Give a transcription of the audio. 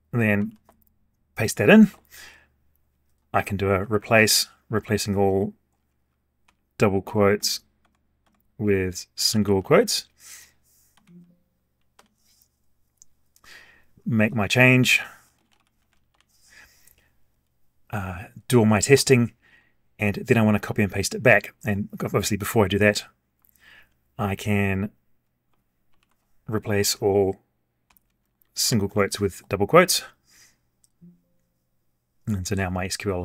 and then paste that in. I can do a replacing all double quotes with single quotes. Make my change. Do all my testing, and then I want to copy and paste it back. And obviously before I do that, I can replace all single quotes with double quotes. And so now my SQL